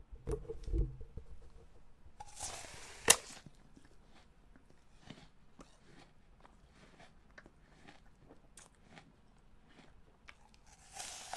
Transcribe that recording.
(no speech)